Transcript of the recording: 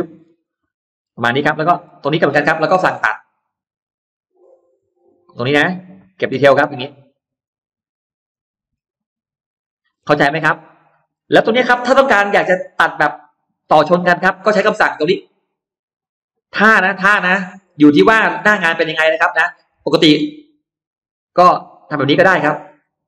ประมาณนี้ครับแล้วก็ตรงนี้ก็เหมือนกันครับแล้วก็สั่งตัดตรงนี้นะเก็บดีเทลครับอย่างนี้เข้าใจไหมครับแล้วตัวนี้ครับถ้าต้องการอยากจะตัดแบบต่อชนกันครับก็ใช้คำสั่งตรงนี้ท่านะอยู่ที่ว่าหน้างานเป็นยังไงนะครับนะปกติก็ทำแบบนี้ก็ได้ครับ